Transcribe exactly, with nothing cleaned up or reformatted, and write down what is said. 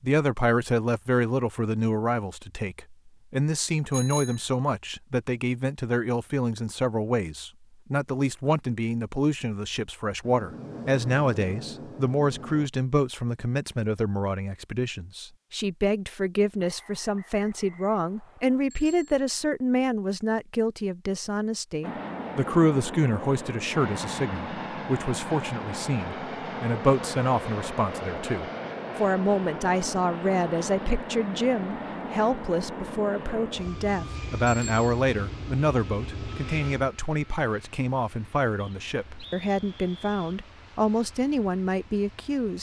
The other pirates had left very little for the new arrivals to take, and this seemed to annoy them so much that they gave vent to their ill feelings in several ways, not the least wanton being the pollution of the ship's fresh water. As nowadays, the Moors cruised in boats from the commencement of their marauding expeditions. She begged forgiveness for some fancied wrong, and repeated that a certain man was not guilty of dishonesty. The crew of the schooner hoisted a shirt as a signal, which was fortunately seen, and a boat sent off in response thereto. For a moment I saw red as I pictured Jim, helpless before approaching death. About an hour later, another boat, containing about twenty pirates, came off and fired on the ship. There hadn't been found. Almost anyone might be accused.